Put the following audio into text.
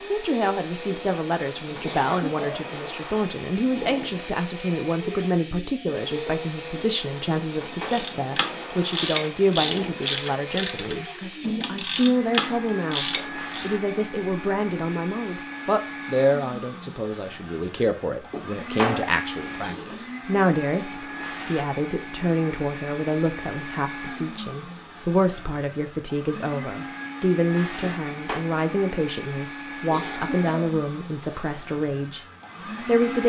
Mr. Hale had received several letters from Mr. Bell, and one or two from Mr. Thornton, and he was anxious to ascertain at once a good many particulars respecting his position and chances of success there, which he could only do by an interview with the latter gentleman. I feel their trouble now. It is as if it were branded on my mind. But there, I don't suppose I should really care for it, when it came to actual practice. Now, dearest, he added, turning toward her with a look that was half beseeching, the worst part of your fatigue is over. Stephen loosed her hand, and rising impatiently, walked up and down the room in suppressed rage. There was the